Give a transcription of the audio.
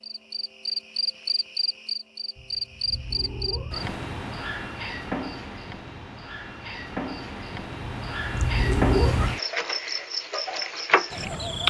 (no speech)